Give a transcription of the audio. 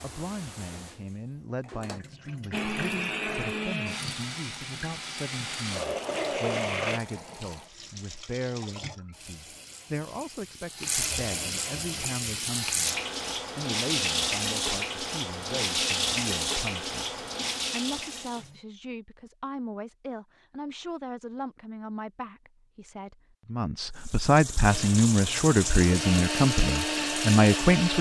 A blind man came in, led by an extremely pretty but effeminate youth of about 17, wearing a ragged coat and with bare legs and feet. They are also expected to beg in every town they come to. Any laziness on their part to see their way to real punishment. I'm not as selfish as you because I'm always ill, and I'm sure there is a lump coming on my back, he said. Months, besides passing numerous shorter periods in their company, and my acquaintance